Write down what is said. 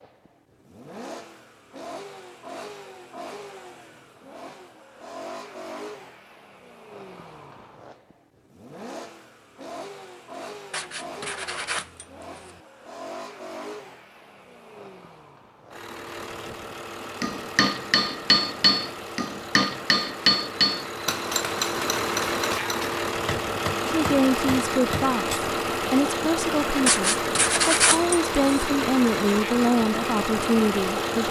Guarantees good crops, and its versatile people has always been preeminently the land of opportunity for